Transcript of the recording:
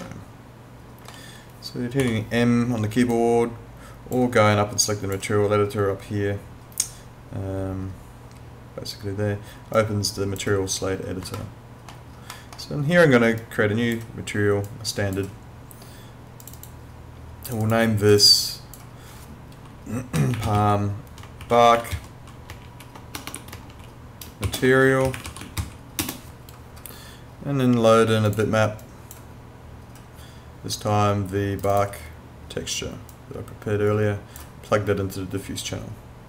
So you're hitting M on the keyboard, or going up and selecting the material editor up here. Basically there, opens the material slate editor. So in here I'm going to create a new material, a standard, and we'll name this palm bark material, and then load in a bitmap, this time the bark texture that I prepared earlier, plug that into the diffuse channel.